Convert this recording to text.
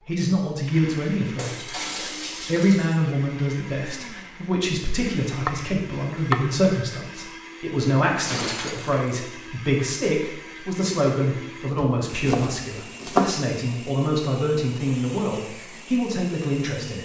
he does not want to yield to any of them. Every man and woman does the best of which his particular type is capable under a given circumstance. It was no accident that the phrase "big stick" was the slogan of an almost pure muscular. Fascinating or the most diverting thing in the world, he will take little interest in it.